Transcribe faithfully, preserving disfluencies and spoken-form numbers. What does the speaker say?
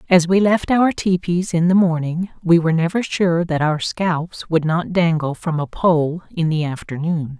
As we left our teepees in the morning, we were never sure that our scalps would not dangle from a pole in the afternoon.